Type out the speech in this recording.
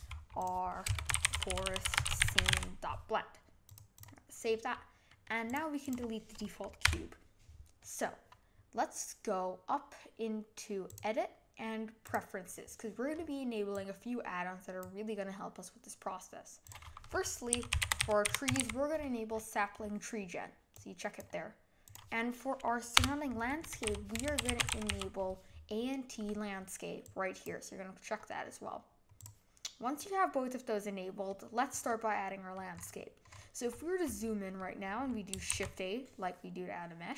our forest scene.blend. Save that. And now we can delete the default cube. So let's go up into Edit and Preferences, because we're going to be enabling a few add-ons that are really going to help us with this process. Firstly, for our trees, we're going to enable sapling tree gen. So you check it there. And for our surrounding landscape, we are going to enable ANT landscape right here. So you're going to check that as well. Once you have both of those enabled, let's start by adding our landscape. So if we were to zoom in right now and we do Shift A, like we do to add a mesh,